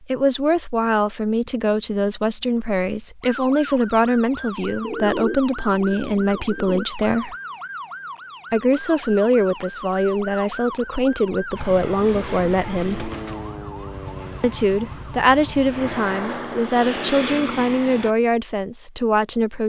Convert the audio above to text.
It was worthwhile for me to go to those western prairies, if only for the broader mental view that opened upon me in my pupillage there. I grew so familiar with this volume that I felt acquainted with the poet long before I met him. The attitude of the time was that of children climbing their dooryard fence to watch an approaching